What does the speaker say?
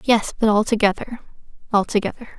Yes, but all together. All together.